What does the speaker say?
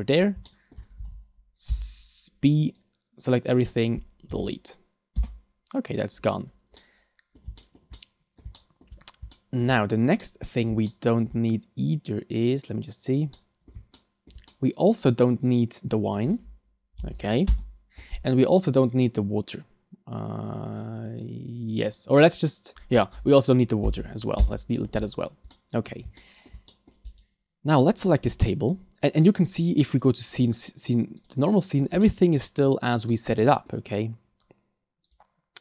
there. B, select everything, delete. Okay, that's gone. Now, the next thing we don't need either is, let me just see. We also don't need the wine, okay? And we also don't need the water. Yes, or let's just, yeah, we also need the water as well. Let's delete that as well. Okay. Now let's select this table, and you can see if we go to scene, the normal scene, everything is still as we set it up, okay?